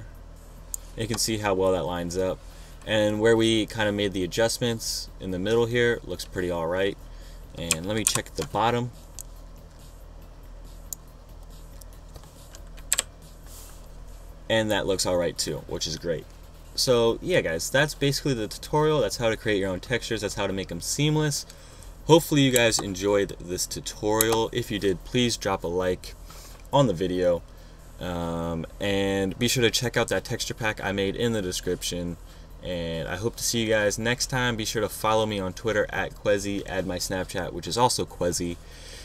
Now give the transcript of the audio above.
You can see how well that lines up. And where we kind of made the adjustments in the middle here looks pretty alright. And let me check at the bottom. And that looks alright too, which is great. So yeah guys, that's basically the tutorial. That's how to create your own textures. That's how to make them seamless. Hopefully you guys enjoyed this tutorial. If you did, please drop a like on the video. And be sure to check out that texture pack I made in the description. And I hope to see you guys next time. Be sure to follow me on Twitter @Quezzy. Add my Snapchat, which is also Quezzy.